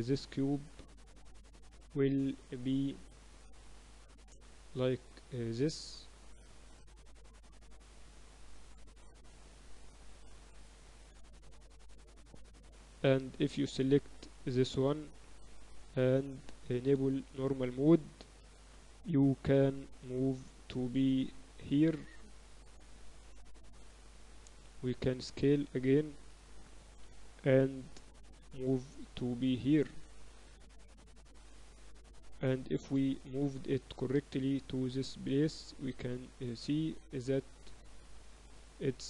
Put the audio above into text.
this cube will be like this. And if you select this one and enable normal mode, you can move to be here. We can scale again and move to be here, and if we moved it correctly to this place, we can see that it's